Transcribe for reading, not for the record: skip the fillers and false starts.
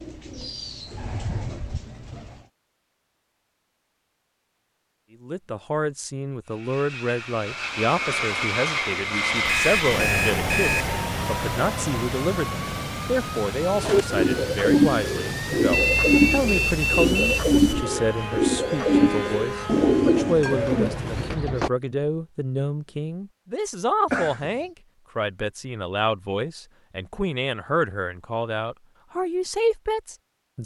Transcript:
He lit the horrid scene with a lurid red light. The officers who hesitated received several energetic hits, but could not see who delivered them. Therefore, they also decided very wisely to go. "Tell me, pretty cousin," she said in her sweet, gentle voice, "which way will lead us to the kingdom of Ruggedo, the Gnome King?" "This is awful, Hank!" cried Betsy in a loud voice, and Queen Anne heard her and called out, "Are you safe, Betsy?"